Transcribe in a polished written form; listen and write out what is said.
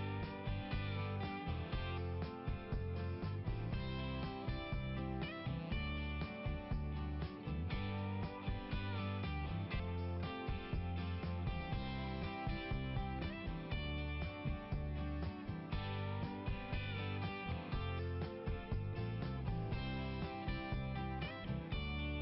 (no speech)